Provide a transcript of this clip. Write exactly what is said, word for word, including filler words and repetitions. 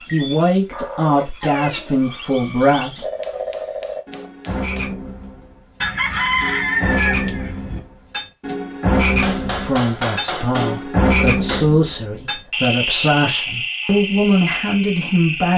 He waked up gasping for breath. From that spell, that sorcery, that obsession, the old woman handed him back